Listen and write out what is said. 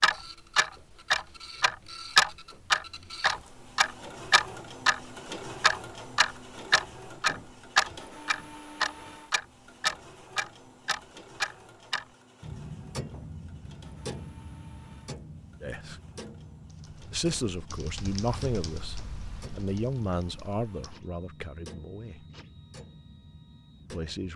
Death. The sisters, of course, knew nothing of this, and the young man's ardour rather carried them away. Places